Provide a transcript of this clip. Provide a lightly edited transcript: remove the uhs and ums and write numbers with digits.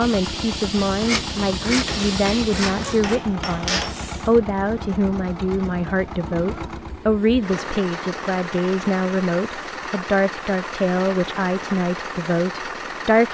and peace of mind, my grief you then would not here written find. O thou to whom I do my heart devote, O read this page of glad days now remote, a dark, dark tale which I tonight devote. Dark